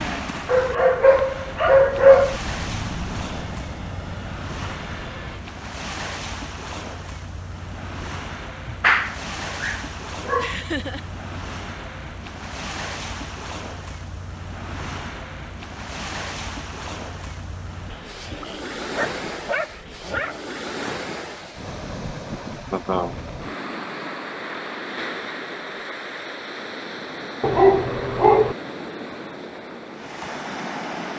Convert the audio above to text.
Totoo.